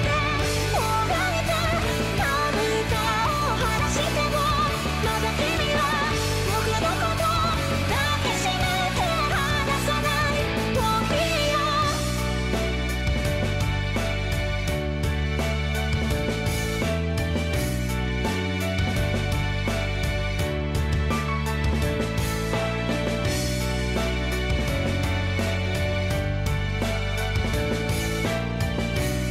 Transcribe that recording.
(no speech)